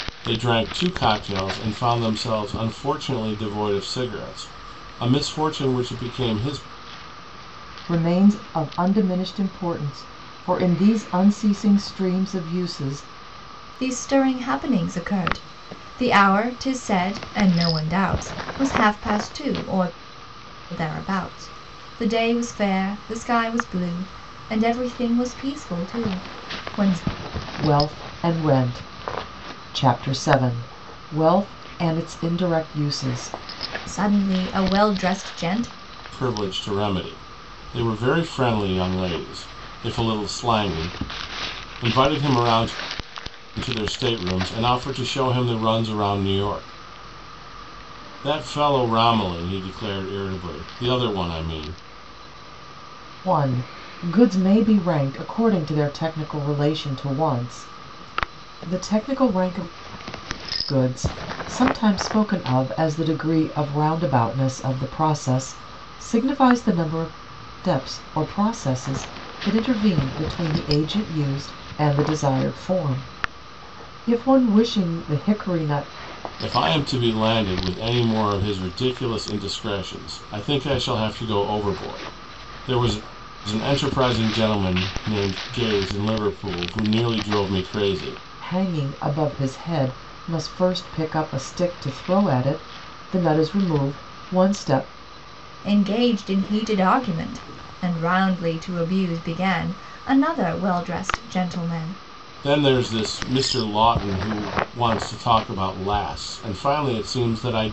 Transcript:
They drank 2 cocktails and found themselves unfortunately devoid of cigarettes, a misfortune which it became his remains of undiminished importance, for in these unceasing streams of uses these stirring happenings occurred. The hour, 'tis said, and no one doubts, was 2:30 or thereabouts. The day was fair, the sky was blue, and everything was peaceful too. When Wealth and Rent. Chapter 7. Wealth and its indirect uses. Suddenly a well-dressed gent privileged to remedy. They were very friendly young ladies, if a little slangy, invited him around into their staterooms and offered to show him the runs around New York. That fellow Romilly, he declared irritably. The other one, I mean. 1. Goods may be ranked according to their technical relation to wants. The technical rank of goods, sometimes spoken of as the degree of roundaboutness of the process, signifies the number of steps or processes that intervene between the agent used and the desired form. If one wishing the hickory nut... If I am to be landed with any more of his ridiculous indiscretions, I think I shall have to go overboard. There was an enterprising gentleman named Gaze in Liverpool who nearly drove me crazy. Hanging above his head, must first pick up a stick to throw at it, the nut is removed 1 step. Engaged in heated argument, and roundly to abuse began another well-dressed gentleman. Then there's this Mr. Lawton who wants to talk about lasts, and finally it seems that I